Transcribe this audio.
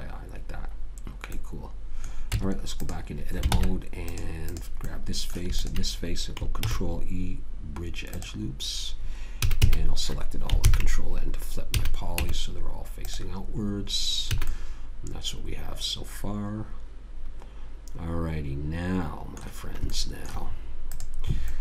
I like that. Okay, cool. All right, let's go back into edit mode and grab this face and go Control E, bridge edge loops, and I'll select it all and Control N to flip my poly so they're all facing outwards. And that's what we have so far. Alrighty, now my friends, now